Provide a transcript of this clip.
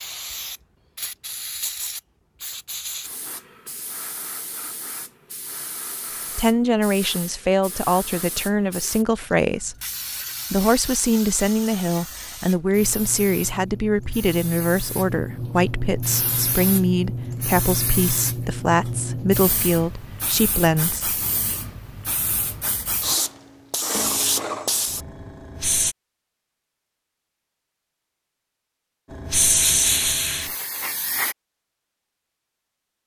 "10 generations failed to alter the turn of a single phrase. The horse was seen descending the hill, and the wearisome series had to be repeated in reverse order: White Pits, Spring Mead, Capel's Peace, The Flats, Middlefield, Sheeplands.